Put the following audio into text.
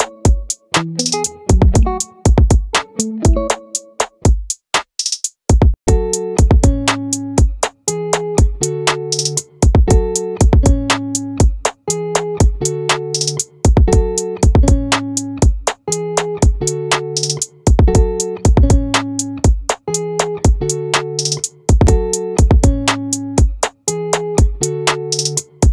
(no speech)